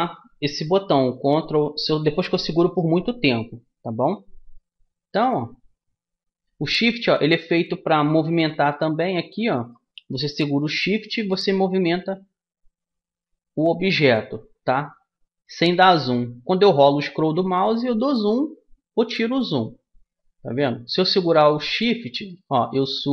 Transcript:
esse botão, Ctrl, depois que eu seguro por muito tempo, tá bom? Então, ó, o Shift, ó, ele é feito para movimentar também aqui, ó. Você segura o Shift e você movimenta o objeto, tá? Sem dar zoom. Quando eu rolo o scroll do mouse, eu dou zoom ou tiro o zoom. Tá vendo? Se eu segurar o Shift, ó, eu subo